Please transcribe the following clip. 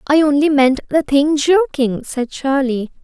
I only meant the thing joking, said Charlie.